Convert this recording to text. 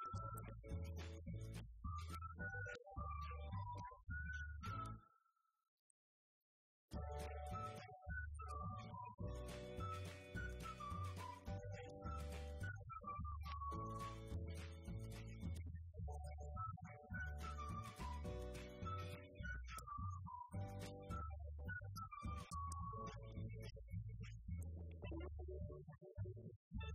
(no speech)